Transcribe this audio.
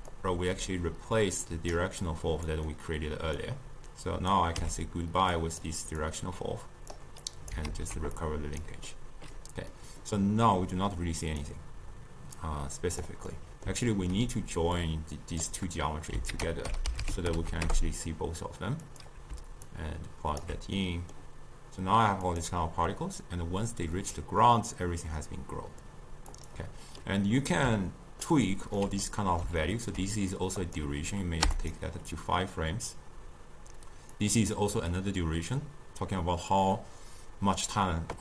we actually replaced the directional valve that we created earlier. So now I can say goodbye with this directional valve and just recover the linkage. Okay, so now we do not really see anything specifically. Actually, we need to join these two geometries together so that we can actually see both of them and plug that in. So now I have all these kind of particles, and once they reach the ground, everything has been grown. Okay, and you can tweak all these kind of values. So this is also a duration. You may take that to 5 frames. This is also another duration, talking about how much time